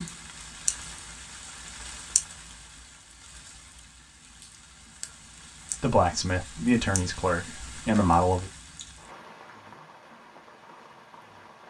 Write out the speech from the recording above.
the blacksmith, the attorney's clerk, and the model of